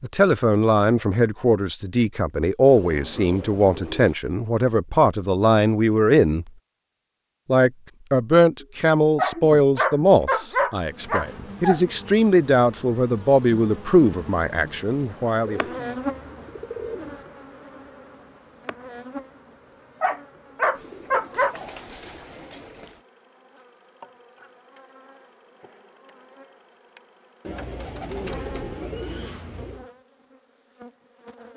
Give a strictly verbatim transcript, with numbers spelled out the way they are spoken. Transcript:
The telephone line from headquarters to D Company always seemed to want attention, whatever part of the line we were in. "Like a burnt camel spoils the moss," I explained. "It is extremely doubtful whether Bobby will approve of my action while he..."